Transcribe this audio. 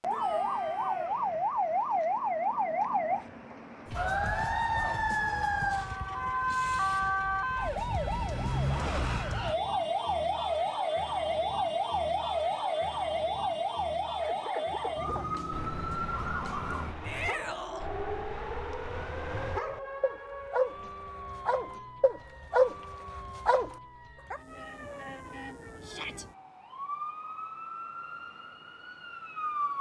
Shit!